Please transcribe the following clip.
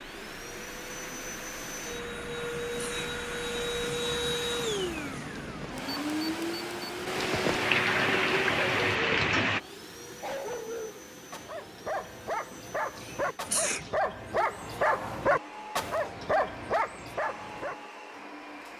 (no speech)